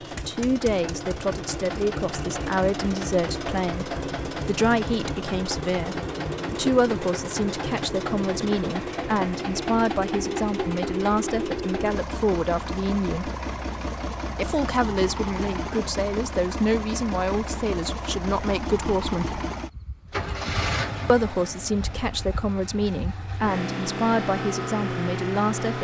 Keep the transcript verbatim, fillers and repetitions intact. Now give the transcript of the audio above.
two days they plodded steadily across this arid and deserted plain. The dry heat became severe. The two other horses seemed to catch their comrade's meaning, and, inspired by his example, made a last effort and galloped forward after the Indian. "If all cavaliers would make good sailors, there is no reason why all sailors should not make good horsemen." The other horses seemed to catch their comrade's meaning, and, inspired by his example, made a last effort